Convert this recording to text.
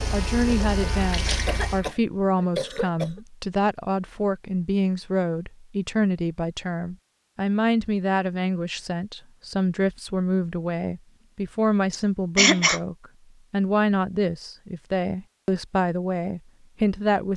Our journey had advanced, our feet were almost come to that odd fork in being's road, eternity by term. I mind me that of anguish sent, some drifts were moved away, before my simple bosom broke, and why not this, if they, this by the way, hint that with